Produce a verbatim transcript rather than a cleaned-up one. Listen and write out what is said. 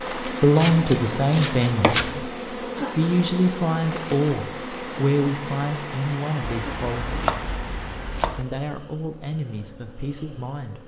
belong to the same family. We usually find all where we find any one of these qualities, and they are all enemies of peace of mind.